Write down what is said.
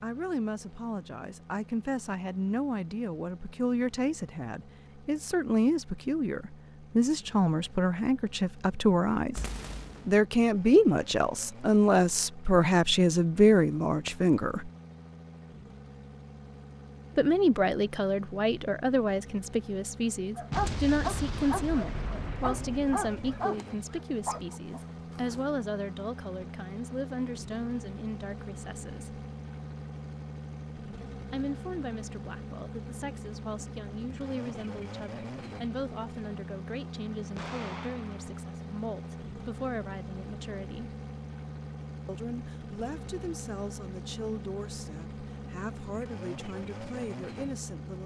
I really must apologize. I confess I had no idea what a peculiar taste it had. It certainly is peculiar. Mrs. Chalmers put her handkerchief up to her eyes. There can't be much else, unless perhaps she has a very large finger. But many brightly colored, white, or otherwise conspicuous species do not seek concealment, whilst again some equally conspicuous species, as well as other dull-colored kinds, live under stones and in dark recesses. I'm informed by Mr. Blackwell that the sexes, whilst young, usually resemble each other, and both often undergo great changes in color during their successive molt, before arriving at maturity. Children, left to themselves on the chill doorstep, half-heartedly trying to play their innocent little